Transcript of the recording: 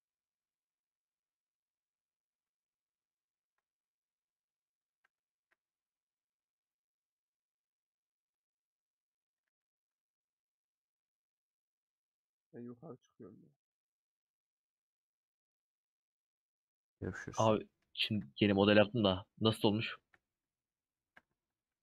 Ben yukarı çıkıyorum ya. Görüşürüz. Abi şimdi yeni model yaptım da nasıl olmuş?